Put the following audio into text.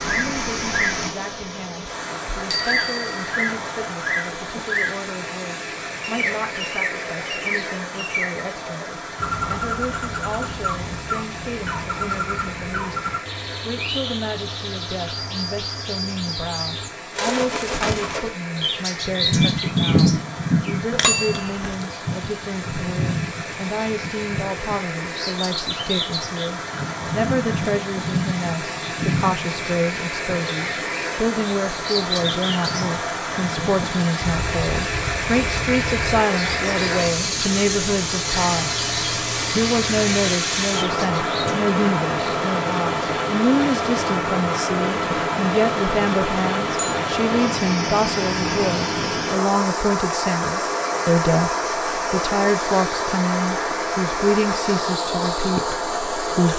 Many businesses exact advance for a special intended shipment of a particular order of goods might not be sacrificed to anything virtually external, and her virtues all show a strange cadence of inner rhythmical music. Wait till the majesty of death invests so mean a brow. Almost a titled footman might bear the crescent now. We live to hear the minions a different career, and I esteemed all poverty, so life's escape was here. Never the treasures in her nest the cautious grave exposes, building where schoolboy dare not look when sportsman is not told. Great streets of silence led away to neighborhoods of pause. Here was no notice, no descent, no universe, no gods. The moon is distant from the sea, and yet with amber hands she leads him, docile as a boy, along appointed sands. O Death! The tired flocks come in, whose bleating ceases to repeat, whose